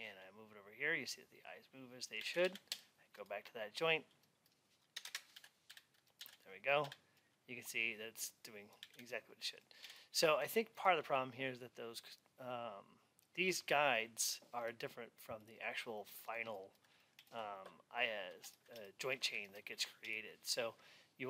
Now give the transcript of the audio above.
and I move it over here. You see that the eyes move as they should. I go back to that joint. There we go. You can see that it's doing exactly what it should. So I think part of the problem here is that those these guides are different from the actual final joint chain that gets created. So you